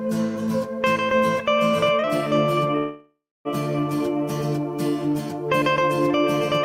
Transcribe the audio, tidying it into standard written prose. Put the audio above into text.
(no speech)